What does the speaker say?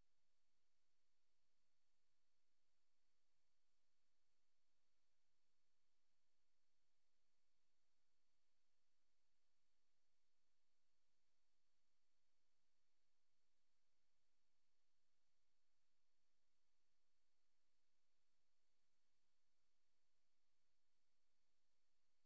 (no speech)